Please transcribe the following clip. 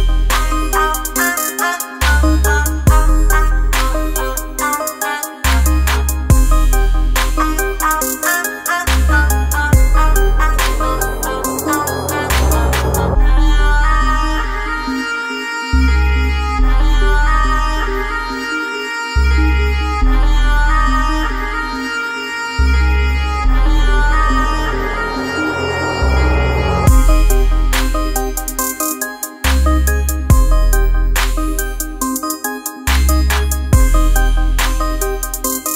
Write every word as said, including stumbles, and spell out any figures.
(no speech)